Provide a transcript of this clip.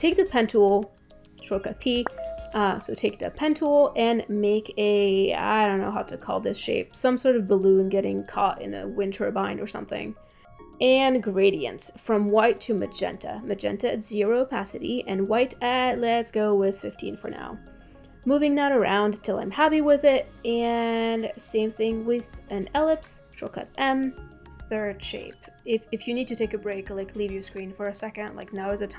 take the pen tool, shortcut P. So take the pen tool and make a, I don't know how to call this shape, some sort of balloon getting caught in a wind turbine or something. And gradients from white to magenta. Magenta at 0 opacity and white at, let's go with 15 for now. Moving that around till I'm happy with it. And same thing with an ellipse, shortcut M. Third shape. If you need to take a break, like leave your screen for a second, like now is the time